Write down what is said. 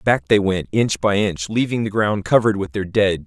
Back they went, inch by inch, leaving the ground covered with their dead.